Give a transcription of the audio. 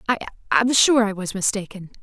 I'm sure I was mistaken.